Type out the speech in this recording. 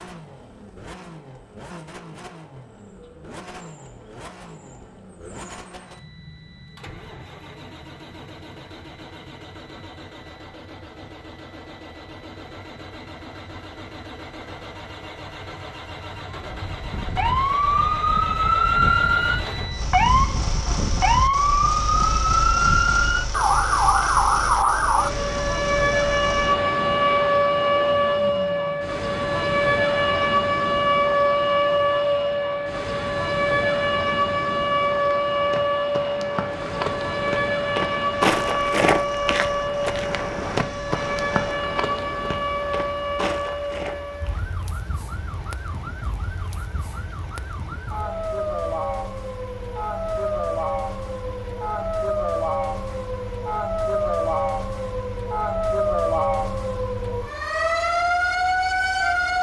(no speech)